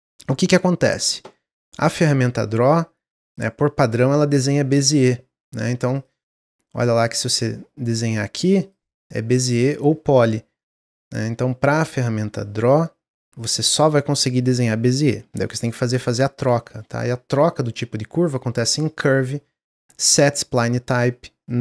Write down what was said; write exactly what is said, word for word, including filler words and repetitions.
o que que acontece? A ferramenta Draw, né, por padrão, ela desenha Bezier, né? Então, olha lá que se você desenhar aqui, é Bezier ou Poly, né? Então, para a ferramenta Draw, você só vai conseguir desenhar Bezier. Daí o que você tem que fazer é fazer a troca, tá? E a troca do tipo de curva acontece em Curve, Set Spline Type,